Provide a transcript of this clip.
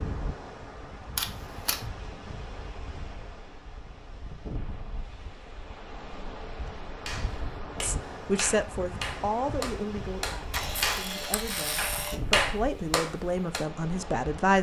which set forth all the illegal acts he had ever done, but politely laid the blame of them on his bad advisors.